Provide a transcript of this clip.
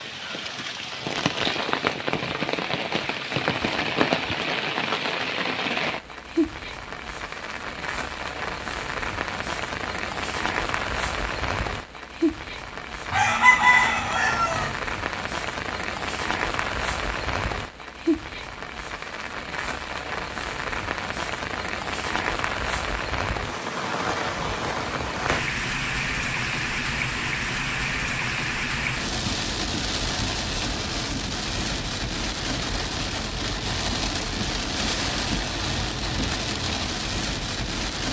(no speech)